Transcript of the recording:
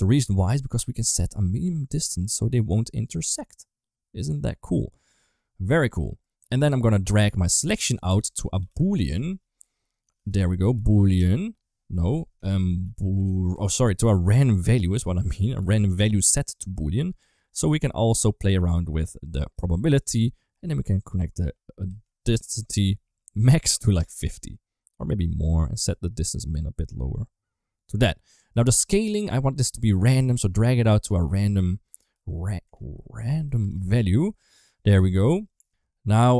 The reason why is because we can set a minimum distance so they won't intersect. Isn't that cool? Very cool. And then I'm going to drag my selection out to a Boolean. There we go, Boolean. No, to a random value is what I mean. A random value set to Boolean. So we can also play around with the probability, and then we can connect the density max to like 50 or maybe more and set the distance min a bit lower to that. Now the scaling, I want this to be random, so drag it out to a random value. There we go. Now